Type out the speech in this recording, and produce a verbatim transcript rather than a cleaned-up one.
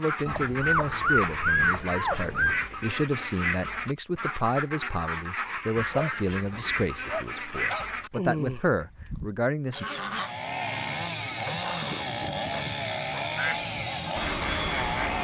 looked into the innermost spirit of him and his life's partner, we should have seen that, mixed with the pride of his poverty, there was some feeling of disgrace that he was poor. But that with her, regarding this...